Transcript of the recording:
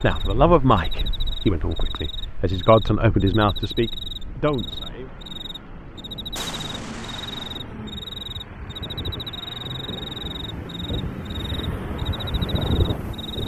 Now, for the love of Mike, he went on quickly, as his godson opened his mouth to speak, don't say...